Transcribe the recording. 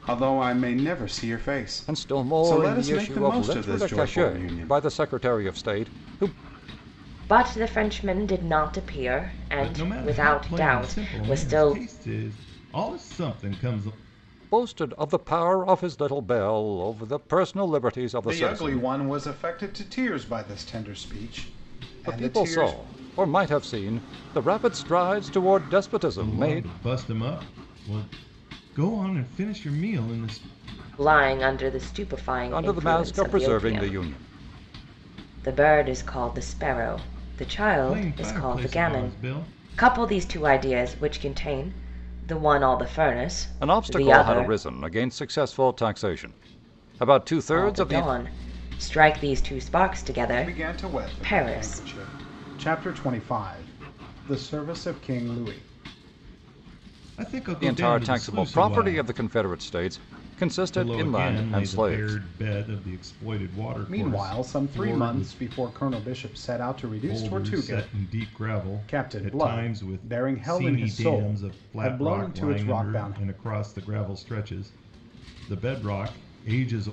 although I may never see your face. And still more so in the issue of lettres cachées by the Secretary of State, who... But the Frenchman did not appear, and, without doubt, was still... Always something comes up. Boasted of the power of his little bell over the personal liberties of the citizen. The ugly one was affected to tears by this tender speech. The people saw, or might have seen, the rapid strides toward despotism made... Bust him up? Well, go on and finish your meal in this... Lying under the stupefying under the mask of preserving the Union. The bird is called the sparrow. The child is called the gamin. Couple these two ideas, which contain... the one all the furnace, an obstacle had arisen against successful taxation. About 2/3 of the dawn. Strike these two sparks together. Began to wet Paris. Chapter 25. The Service of King Louis. I think the entire taxable property of the Confederate States consisted in land and slaves. Meanwhile, some 3 months before Colonel Bishop set out to reduce Tortuga, Captain Blood, bearing hell in his soul, had blown into its rock-bound and across the gravel stretches. The bedrock, ages